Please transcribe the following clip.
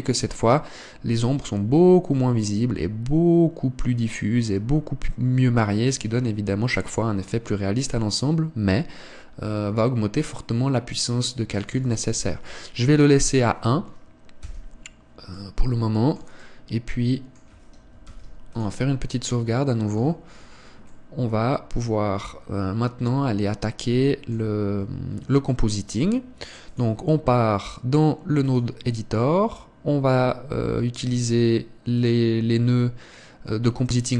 que cette fois, les ombres sont beaucoup moins visibles et beaucoup plus diffuses et beaucoup mieux mariées, ce qui donne évidemment chaque fois un effet plus réaliste à l'ensemble, mais va augmenter fortement la puissance de calcul nécessaire. Je vais le laisser à 1 pour le moment, et puis on va faire une petite sauvegarde à nouveau. On va pouvoir maintenant aller attaquer le compositing. Donc on part dans le node editor, on va utiliser les nœuds de compositing